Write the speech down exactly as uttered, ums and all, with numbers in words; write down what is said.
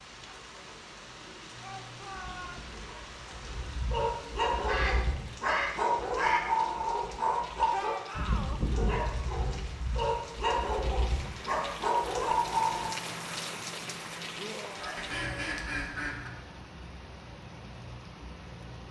(no speech)